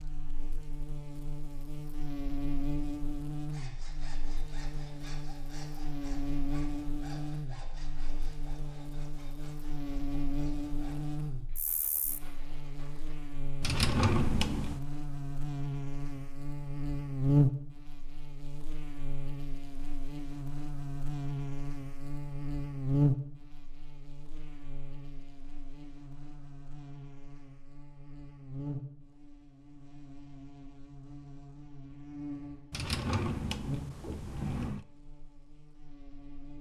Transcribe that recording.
(no speech)